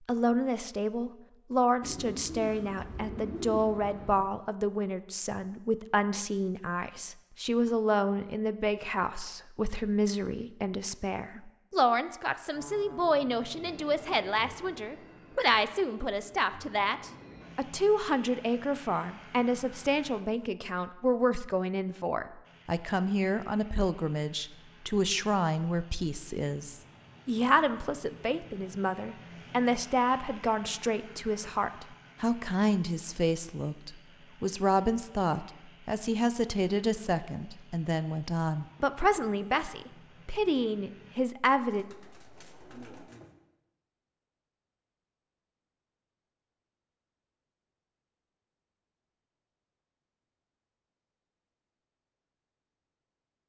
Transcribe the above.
Alone in the stable, Lawrence stood staring out at the dull red ball of the winter sun with unseeing eyes. She was alone in the big house with her misery and despair. "Lawrence got some silly boy notion into his head last winter, but I soon put a stop to that." A 200-acre farm and a substantial bank account were worth going in for. "I come here on a pilgrimage to a shrine where peace is." He had implicit faith in his mother, and the stab had gone straight to his heart. How kind his face looked, was Robin's thought as he hesitated a second and then went on. But presently Bessie, pitying his evident